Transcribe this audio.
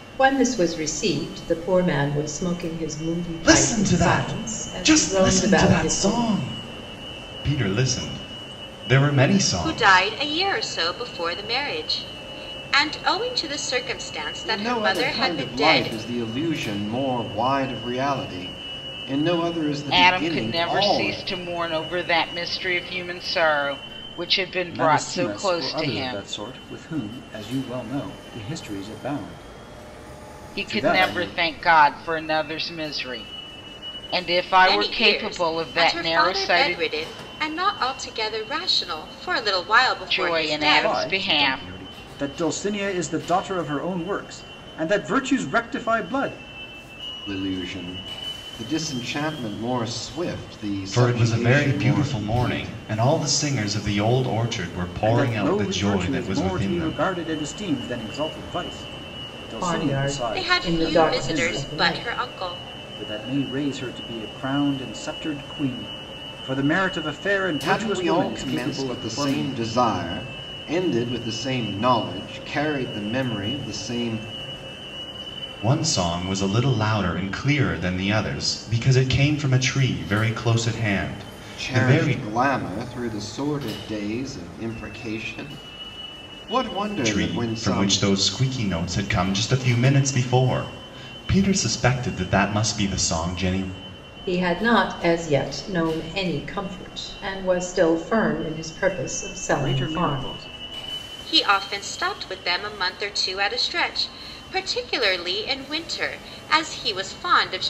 When this was received, the poor man was smoking his moody pipe in silence. Just listen to that song. Peter listened. There were many songs. Who died a year or so before the marriage. And owing to the circumstance that her mother had been dead. Life is the illusion more wide of reality. And no other is the Adam could never cease to mourn over that mystery of human sorrow, which had been brought so close to him. Of that sort, with whom, as you well know, the histories abound. He could never thank God for another's misery. And if I were capable of that narrow-sighted bedridden and not altogether rational for a little while before joy in Adam's behalf, that Dulcinea is the daughter of her own works, and that virtues rectify blood. Illusion. The disenchantment more swift, for it was a very beautiful morning, and all the singers of the old orchard were pouring out the joy that was within them. Regarded and esteemed than exalted vice. They had few visitors but her uncle. But that may raise her to be a crowned and sceptered queen, for the merit of a fair and virtuous woman. All commenced with the same desire, ended with the same knowledge, carried the memory of the same. One song was a little louder and clearer than the others, because it came from a tree very close at hand. Cherished glamour through the sordid days of imprecation. What wonder that when from which those squeaky notes had come just a few minutes before. Peter suspected that that must be the song Jenny. He had not as yet known any comfort, and was still firm in his purpose of selling the farm. He often stopped with them a month or two at a stretch, particularly in winter, as he was fond of